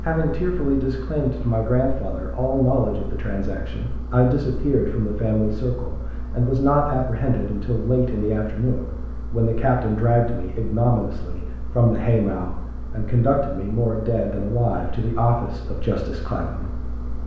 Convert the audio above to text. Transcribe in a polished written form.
Having tearfully disclaimed to my grandfather all knowledge of the transaction, I disappeared from the family circle, and was not apprehended until late in the afternoon, when the captain dragged me ignominiously from the haymow, and conducted me, more dead than alive, to the office of Justice Clapham.